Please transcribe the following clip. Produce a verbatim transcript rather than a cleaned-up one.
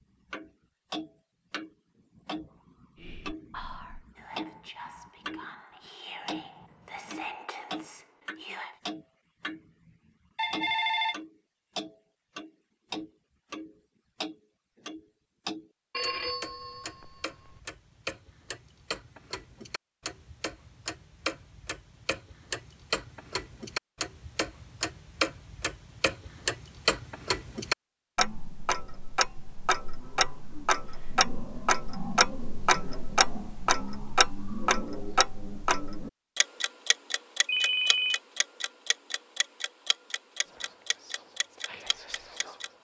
You have just begun hearing the sentence you have.